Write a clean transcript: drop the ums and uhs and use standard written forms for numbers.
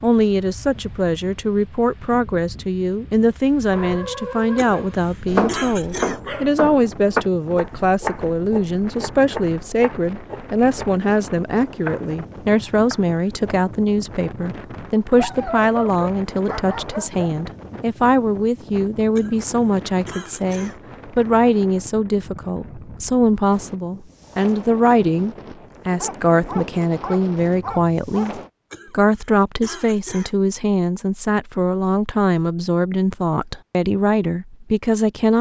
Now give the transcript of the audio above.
only it is such a pleasure to report progress to you in the things I manage to find out without being told. It is always best to avoid classical illusions, especially if sacred, unless one has them accurately. Nurse Rosemary took out the newspaper, then pushed the pile along until it touched his hand. If I were with you, there would be so much I could say, but writing is so difficult, so impossible. And the writing? Asked Garth mechanically and very quietly. Garth dropped his face into his hands and sat for a long time absorbed in thought. Ready writer, because I cannot